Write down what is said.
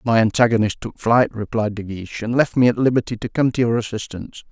"My antagonist took flight," replied De Guiche, "and left me at liberty to come to your assistance.